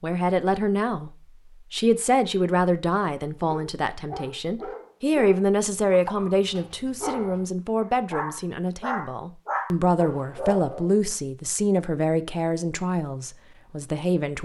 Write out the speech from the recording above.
Where had it led her now? She had said she would rather die than fall into that temptation. Here, even the necessary accommodation of 2 sitting rooms and 4 bedrooms seemed unattainable. Brotherworth, Philip, Lucy, the scene of her very cares and trials, was the haven